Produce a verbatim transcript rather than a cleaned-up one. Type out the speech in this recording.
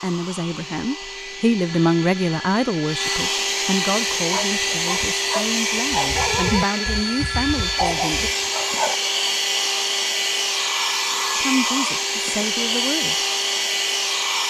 And there was Abraham. He lived among regular idol worshippers, and God called him to go to a strange land and founded a new family for him. Come Jesus, the Saviour of the world.